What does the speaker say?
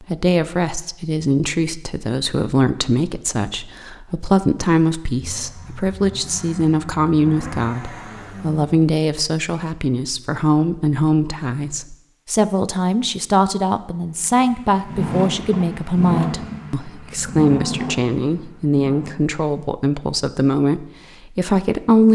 A day of rest it is in truth to those who have learnt to make it such, a pleasant time of peace, a privileged season of commune with God, a loving day of social happiness for home and home ties. Several times she started up and then sank back before she could make up her mind. Exclaimed Mr. Channing, in the uncontrollable impulse of the moment. If I could only